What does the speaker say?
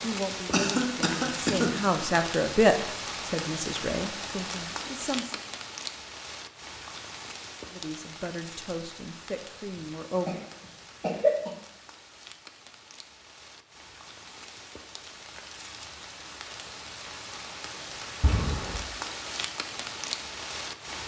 "You won't be living in the same house after a bit," said Mrs. Ray, thinking, "With some possibilities of buttered toast and thick cream were over."